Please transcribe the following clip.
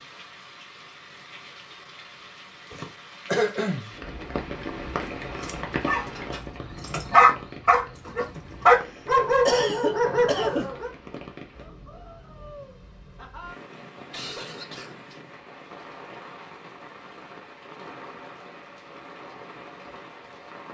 (no speech)